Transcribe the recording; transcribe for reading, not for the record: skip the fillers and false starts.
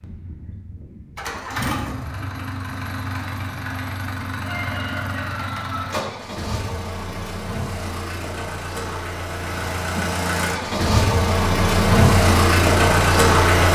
(no speech)